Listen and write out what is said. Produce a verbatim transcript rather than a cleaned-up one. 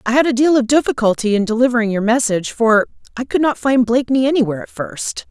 I had a deal of difficulty in delivering your message, for I could not find Blakeney anywhere at first.